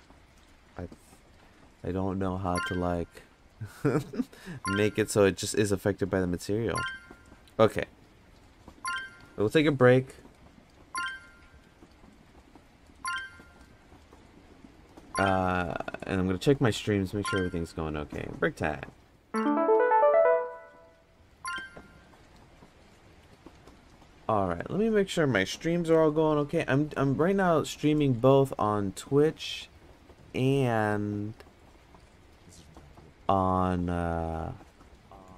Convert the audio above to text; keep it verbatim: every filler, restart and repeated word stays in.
I, I don't know how to like make it so it just is affected by the material. Okay. We'll take a break. Uh, and I'm gonna check my streams, make sure everything's going okay. Break time. Alright, let me make sure my streams are all going okay. I'm I'm right now streaming both on Twitch and on uh